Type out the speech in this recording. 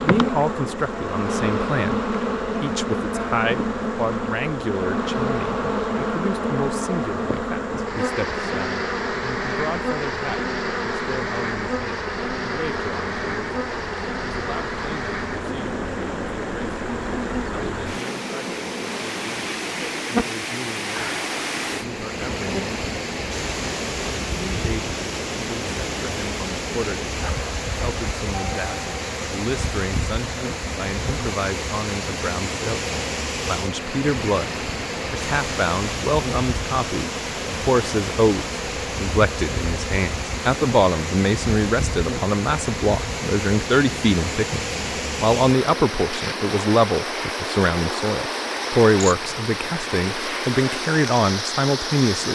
being all constructed on the same plan, each with its high, quadrangular chimney, it produced a most singular effect. He stepped aside, and with a broad-feathered hat, he still held in his hand, and waved to him. It was a loud clanging in the sea, sheltered from the vast, blistering sunshine by an improvised awning of brown silk, lounged Peter Blood, a calf-bound, well-thumbed copy of Horace's Odes, neglected in his hands. At the bottom, the masonry rested upon a massive block measuring 30 feet in thickness, while on the upper portion it was level with the surrounding soil. Quarry works of the casting had been carried on simultaneously